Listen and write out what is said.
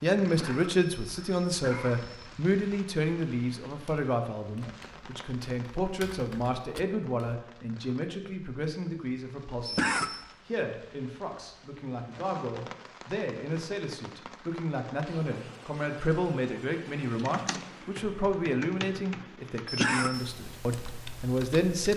Young Mr. Richards was sitting on the sofa, moodily turning the leaves of a photograph album, which contained portraits of Master Edward Waller in geometrically progressing degrees of repulsiveness. Here, in frocks, looking like a gargoyle; there, in a sailor suit, looking like nothing on earth. Comrade Preble made a great many remarks, which were probably illuminating if they could have been understood, and was then set